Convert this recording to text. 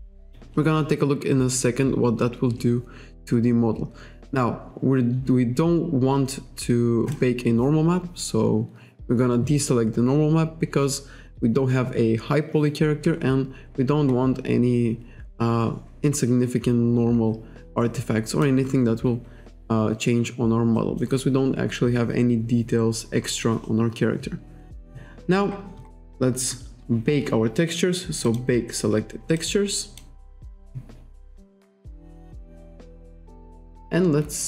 We're gonna take a look in a second what that will do to the model. Now, we don't want to bake a normal map, so we're gonna deselect the normal map because we don't have a high poly character and we don't want any insignificant normal artifacts or anything that will change on our model, because we don't actually have any details extra on our character. Now, let's bake our textures. So bake selected textures. And let's